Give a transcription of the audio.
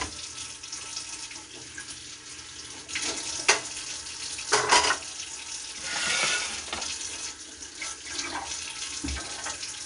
(no speech)